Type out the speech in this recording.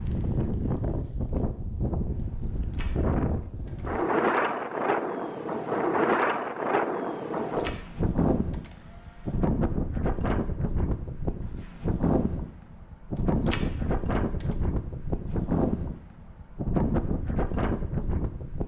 (no speech)